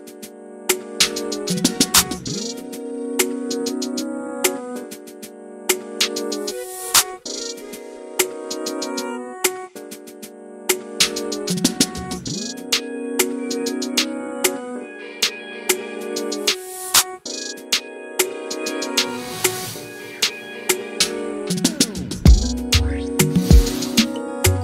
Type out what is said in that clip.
(no speech)